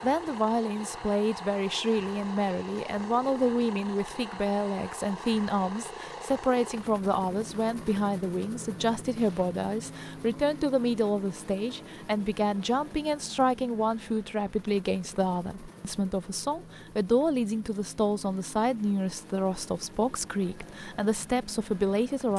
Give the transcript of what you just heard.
Then the violins played very shrilly and merrily, and one of the women with thick bare legs and thin arms, separating from the others, went behind the wings, adjusted her bodice, returned to the middle of the stage, and began jumping and striking one foot rapidly against the other. Of a song, a door leading to the stalls on the side nearest the Rostov's box creaked, and the steps of a belated